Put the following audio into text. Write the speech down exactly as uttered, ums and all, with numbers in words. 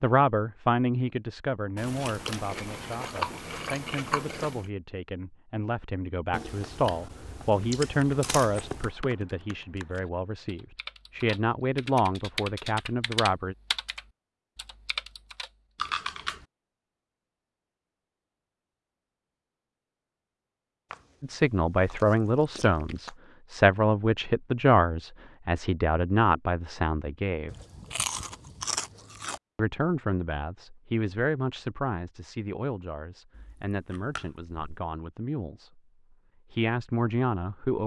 The robber, finding he could discover no more from Baba Mustafa, thanked him for the trouble he had taken and left him to go back to his stall, while he returned to the forest, persuaded that he should be very well received. She had not waited long before the captain of the robbers signal by throwing little stones, several of which hit the jars, as he doubted not by the sound they gave. Returned from the baths, he was very much surprised to see the oil jars, and that the merchant was not gone with the mules. He asked Morgiana, who